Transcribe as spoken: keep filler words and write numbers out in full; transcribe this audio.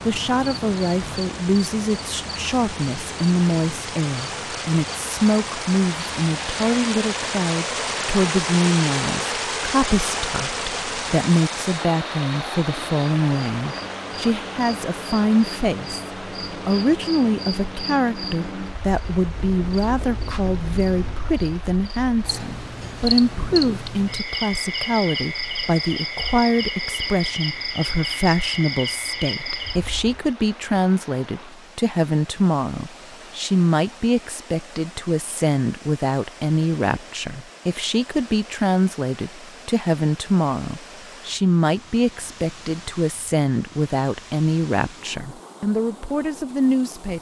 The shot of a rifle loses its sharpness in the moist air, and its smoke moves in a tardy little cloud toward the green lines, coppice-topped, that makes a background for the falling rain. She has a fine face, originally of a character that would be rather called very pretty than handsome, but improved into classicality by the acquired expression of her fashionable state. If she could be translated to heaven tomorrow, she might be expected to ascend without any rapture. If she could be translated to heaven tomorrow, she might be expected to ascend without any rapture. And the reporters of the newspaper